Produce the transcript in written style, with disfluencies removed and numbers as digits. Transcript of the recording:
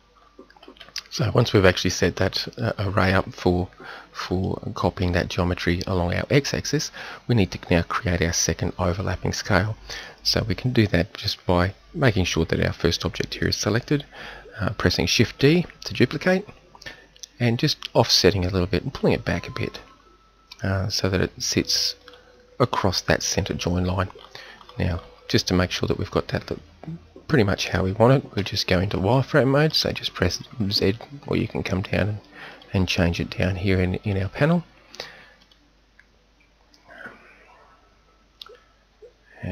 So once we've actually set that array up for copying that geometry along our x-axis, we need to now create our second overlapping scale. So we can do that just by making sure that our first object here is selected, pressing Shift D to duplicate, and just offsetting a little bit and pulling it back a bit so that it sits across that center join line. Now, just to make sure that we've got that pretty much how we want it, we'll just go into wireframe mode, so just press Z, or you can come down and change it down here in our panel.